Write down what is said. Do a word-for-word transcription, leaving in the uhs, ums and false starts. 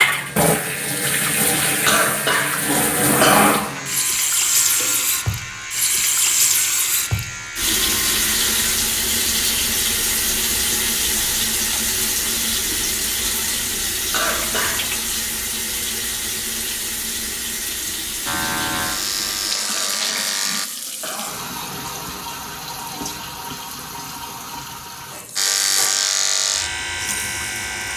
(no speech)